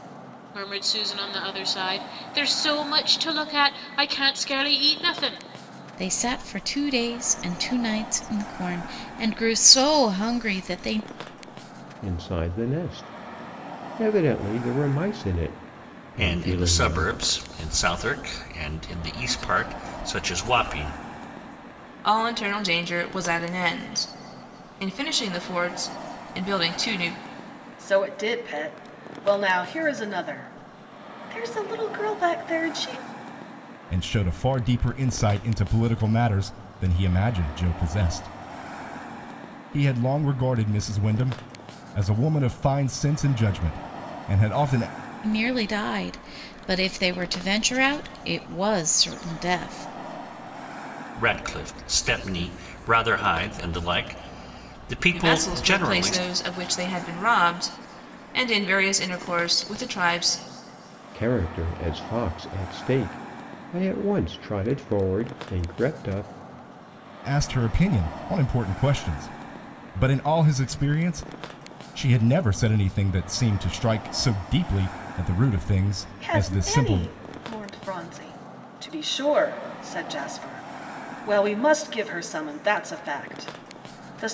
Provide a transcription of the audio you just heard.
murmured Susan on the other side. "There's so much to look at, I can't scarcely eat nothing." They sat for 2 days and 2 nights in the corn, and grew so hungry that they... Inside the nest. Evidently there were mice in it. And in the suburbs, in Southwark, and in the East Part, such as Wapping. All internal danger was at an end. In finishing the forts, and building 2 new... So it did, Pet. Well now, here is another. There's a little girl back there, and she... And showed a far deeper insight into political matters than he imagined Joe possessed. He had long regarded Mrs. Wyndham as a woman of fine sense and judgment, and had often... nearly died, but if they were to venture out, it was certain death. Ratcliffe, Stepney, Rotherhithe, and the like, the people generally... replaced those of which they had been robbed, and in various intercourse with the tribes... Character as Fox at stake, I at once trotted forward and crept up... asked her opinion on important questions, but in all his experience, she had never said anything that seemed to strike so deeply at the root of things as this simple... mourned Phronsie. "To be sure," said Jasper. "Well, we must give her some, and that's a fact.